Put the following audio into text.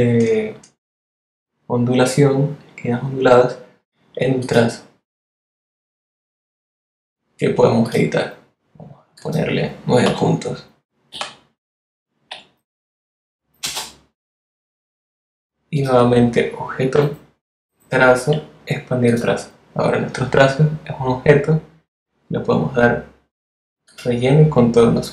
ondulación, esquinas onduladas en un trazo que podemos editar. Vamos a ponerle 9 puntos. Y nuevamente objeto, trazo, expandir trazo. Ahora nuestro trazo es un objeto, le podemos dar relleno y contorno.